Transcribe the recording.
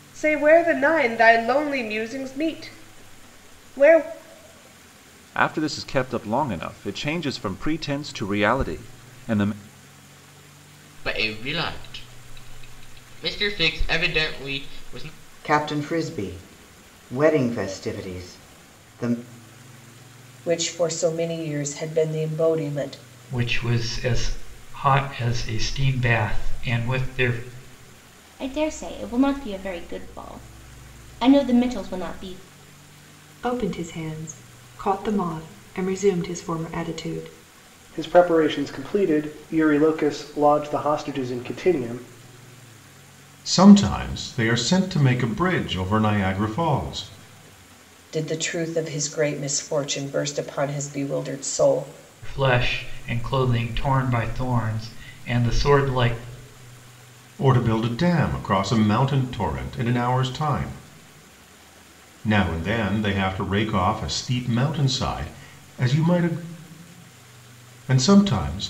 Say where the 9 thy lonely musings meet. Where... After this is kept up long enough, it changes from pretense to reality, and the... But it relaxed. Mr. Fix evidently was... Captain Frisbee. Wedding festivities. Which for so many years had been the embodiment. Which was as hot as a steam bath, and with their... I dare say it will not be a very good ball. I know the Mitchells will not be... Opened his hands, caught the moth, and resumed his former attitude. His preparations completed, Eurylochus lodged the hostages in Cotinium. Sometimes they are sent to make a bridge over Niagara Falls. Did the truth of his great misfortune burst upon his bewildered soul? Flesh and clothing torn by thorns, and the sword-like... Or to build a dam across a mountain torrent in an hour's time. Now and then they have to rake off a steep mountainside, as you might have... And sometimes